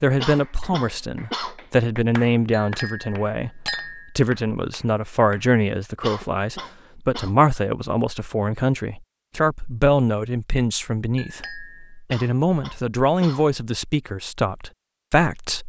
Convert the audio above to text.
There had been a Palmerston that had been a name down Tiverton way. Tiverton was not a far journey as the crow flies, but to Martha it was almost a foreign country. Sharp bell note impinged from beneath, and in a moment the drawling voice of the speaker stopped. "Facts!"